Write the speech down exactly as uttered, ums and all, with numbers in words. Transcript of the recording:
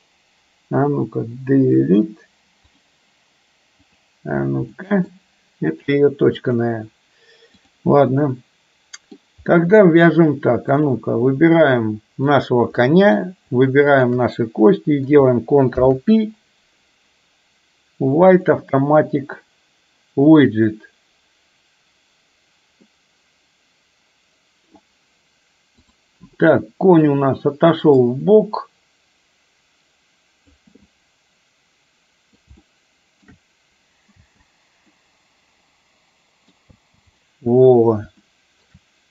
А ну-ка, delete. А ну-ка. Это ее точка, наверное. Ладно. Тогда вяжем так. А ну-ка, выбираем нашего коня. Выбираем наши кости и делаем контрол-пи. White Automatic Widget. Так, конь у нас отошел в бок. Вова.